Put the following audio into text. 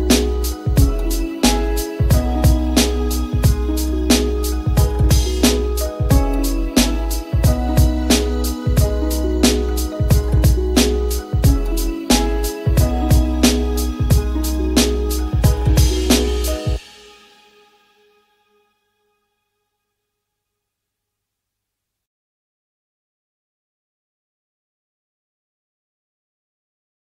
(no speech)